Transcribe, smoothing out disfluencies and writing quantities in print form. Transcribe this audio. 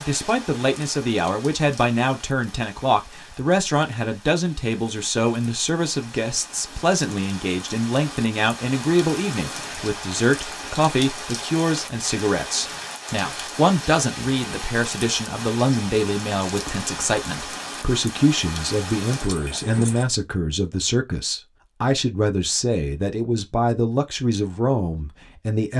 Despite the lateness of the hour, which had by now turned 10 o'clock, the restaurant had a dozen tables or so in the service of guests pleasantly engaged in lengthening out an agreeable evening, with dessert, coffee, liqueurs, and cigarettes. Now, one doesn't read the Paris edition of the London Daily Mail with tense excitement. Persecutions of the emperors and the massacres of the circus. I should rather say that it was by the luxuries of Rome and the